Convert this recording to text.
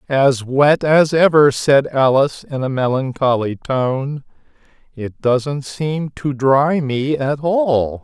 "As wet as ever," said Alice in a melancholy tone. "It doesn't seem to dry me at all."